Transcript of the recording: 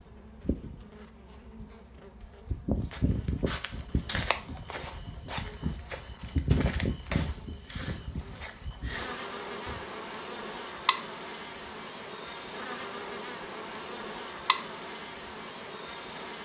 (no speech)